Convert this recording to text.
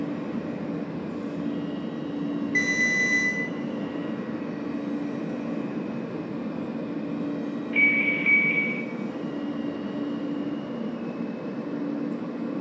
(no speech)